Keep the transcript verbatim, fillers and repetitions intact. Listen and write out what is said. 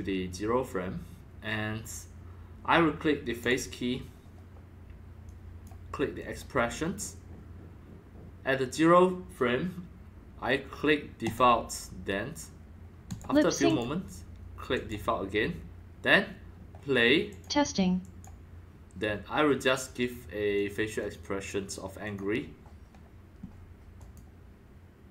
the zero frame, and I will click the face key, click the expressions. At the zero frame, I click default, then after a few moments, click default again, then play. Testing. Then I will just give a facial expressions of angry.